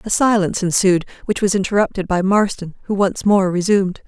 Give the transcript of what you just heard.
A silence ensued, which was interrupted by Marston, who once more resumed.